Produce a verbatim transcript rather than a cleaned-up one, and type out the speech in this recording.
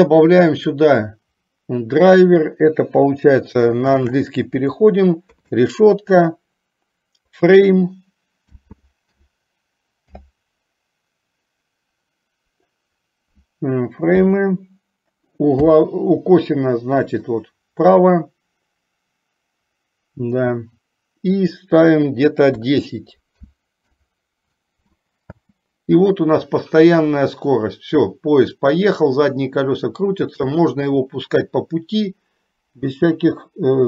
Добавляем сюда драйвер. Это получается, на английский переходим. Решетка, фрейм. Фреймы. Угла, укосина значит вот вправо. Да. И ставим где-то десять. И вот у нас постоянная скорость. Все, поезд поехал, задние колеса крутятся. Можно его пускать по пути без всяких... Э,